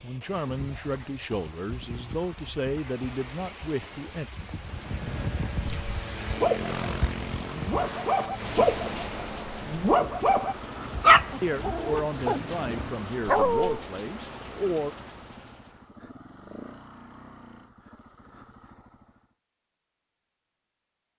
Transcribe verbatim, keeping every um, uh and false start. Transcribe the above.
when Charmin shrugged his shoulders as though to say that he did not wish to enter. Here, or on his drive from here to your place, or...